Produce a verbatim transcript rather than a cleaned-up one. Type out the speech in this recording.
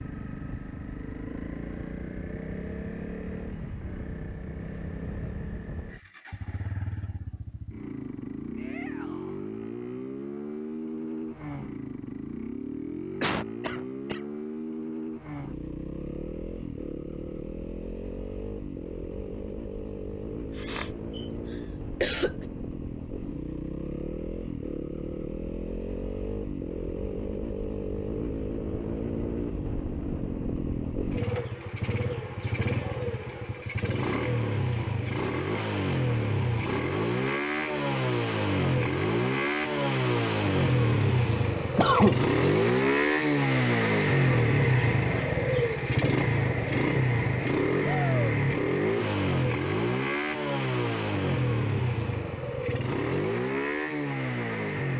(no speech)